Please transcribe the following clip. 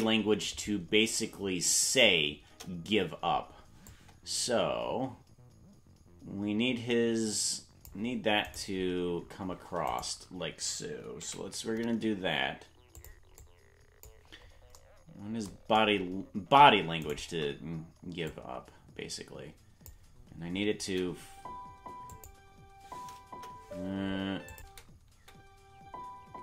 language to basically say give up. So we need that to come across like so. So we're gonna do that. When is body language to give up, basically. And I need it to